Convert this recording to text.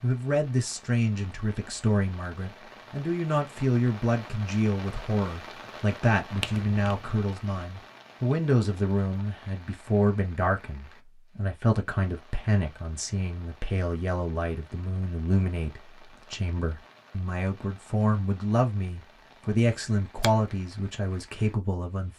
You have read this strange and terrific story, Margaret, and do you not feel your blood congeal with horror, like that which even now curdles mine? The windows of the room had before been darkened, and I felt a kind of panic on seeing the pale yellow light of the moon illuminate the chamber. My outward form would love me for the excellent qualities which I was capable of